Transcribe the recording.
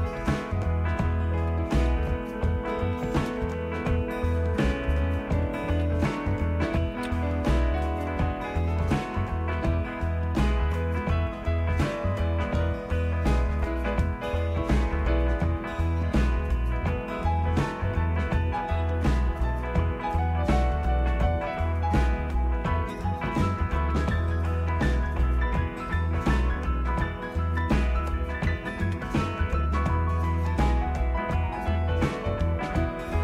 (no speech)